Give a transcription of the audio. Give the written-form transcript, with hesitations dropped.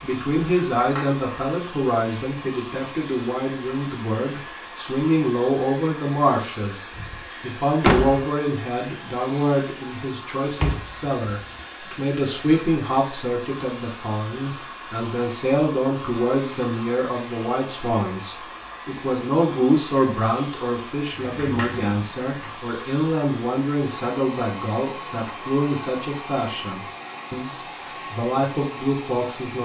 Between his eyes and the Hellet horizon he detected a wide-winged bird swinging low over the marshes. He found the wolverine head downward in his choicest cellar, made a sweeping half circuit of the pond, and then sailed on towards the mere of the white swans. It was no goose or brant or fish-loving merganser or inland wandering saddleback gull that flew in such a fashion. The life of blue foxes